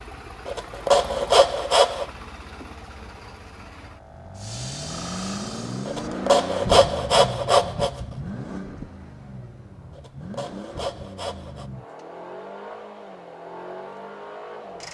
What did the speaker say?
(no speech)